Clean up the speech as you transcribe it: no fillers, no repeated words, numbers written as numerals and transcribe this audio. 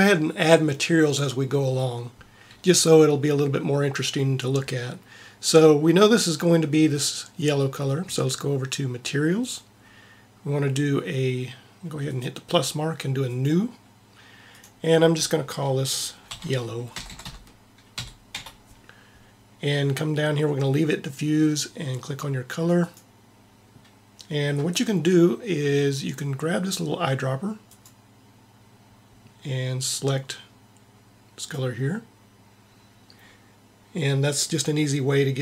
I had to add materials as we go along, just so it'll be a little bit more interesting to look at. So we know this is going to be this yellow color, so let's go over to Materials. We want to do go ahead and hit the plus mark and do a new. And I'm just going to call this yellow. And come down here, we're going to leave it diffuse and click on your color. And what you can do is you can grab this little eyedropper and select this color here. And that's just an easy way to get